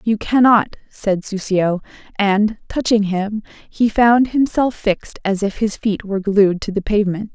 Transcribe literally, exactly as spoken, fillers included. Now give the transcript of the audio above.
"You cannot," said Soussio, and, touching him, he found himself fixed as if his feet were glued to the pavement.